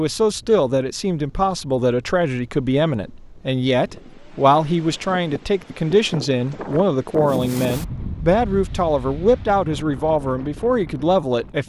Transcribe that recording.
It was so still that it seemed impossible that a tragedy could be imminent. And yet, while he was trying to take the conditions in, one of the quarreling men, Bad Rufe Tolliver, whipped out his revolver, and before he could level it, a